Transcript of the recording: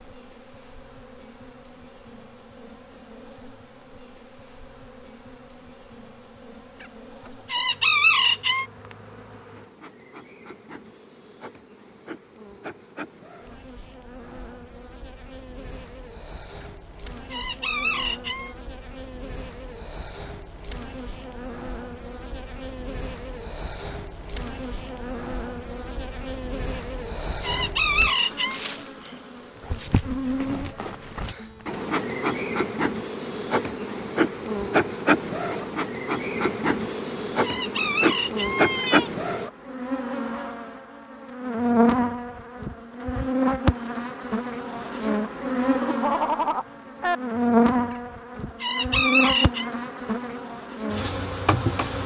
(no speech)